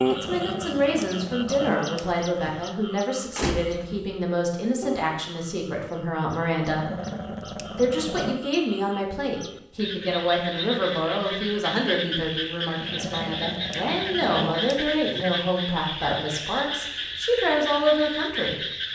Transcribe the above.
Let's make nuts and raisins from dinner, replied Rebecca, who never succeeded in keeping the most innocent action a secret from her Aunt Miranda. They're just what you gave me on my plate. He could get a wife in Riverboro if he was 130, remarked Miss Miranda. And no, Mother, there ain't no home path 'bout Miss Parks. She drives all over the country.